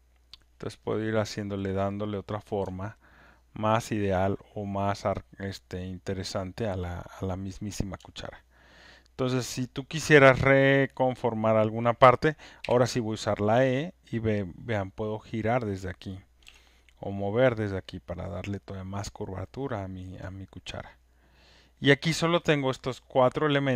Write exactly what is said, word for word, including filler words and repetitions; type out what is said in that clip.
Entonces puedo ir haciéndole, dándole otra forma más ideal o más este, interesante a la, a la mismísima cuchara. Entonces, si tú quisieras reconformar alguna parte, ahora sí voy a usar la E y ve, vean, puedo girar desde aquí o mover desde aquí para darle todavía más curvatura a mi, a mi cuchara. Y aquí solo tengo estos cuatro elementos